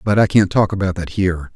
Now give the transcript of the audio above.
but I can't talk about that here.